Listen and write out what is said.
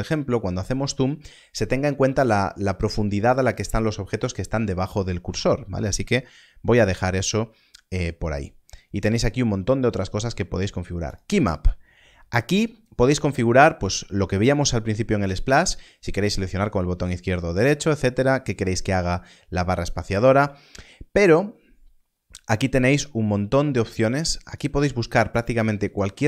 ejemplo, cuando hacemos zoom, se tenga en cuenta la profundidad a la que están los objetos que están debajo del cursor, ¿vale? Así que voy a dejar eso por ahí. Y tenéis aquí un montón de otras cosas que podéis configurar. Keymap. Aquí podéis configurar pues lo que veíamos al principio en el splash, si queréis seleccionar con el botón izquierdo o derecho, etcétera, qué queréis que haga la barra espaciadora, pero aquí tenéis un montón de opciones. Aquí podéis buscar prácticamente cualquier